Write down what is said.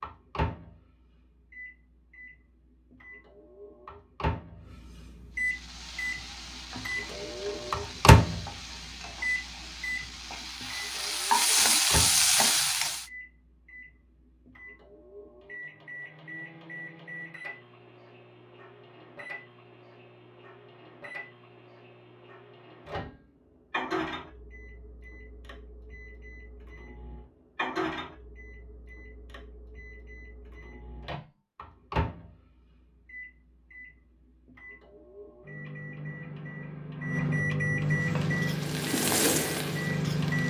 (no speech)